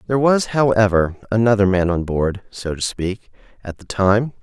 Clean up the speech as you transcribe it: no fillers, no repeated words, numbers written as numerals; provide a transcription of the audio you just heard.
There was, however, another man on board, so to speak, at the time,